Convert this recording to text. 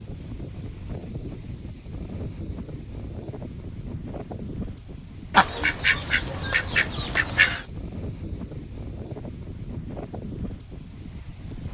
(no speech)